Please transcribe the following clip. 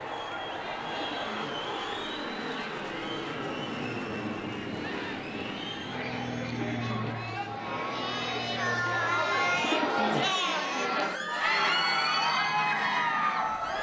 (no speech)